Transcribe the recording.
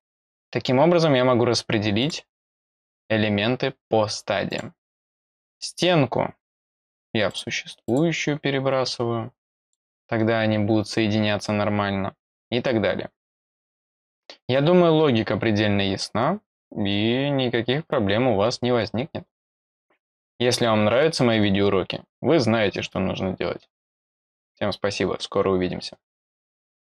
Таким образом, я могу распределить элементы по стадиям. Стенку я в существующую перебрасываю, тогда они будут соединяться нормально и так далее. Я думаю, логика предельно ясна, и никаких проблем у вас не возникнет. Если вам нравятся мои видеоуроки, вы знаете, что нужно делать. Всем спасибо, скоро увидимся.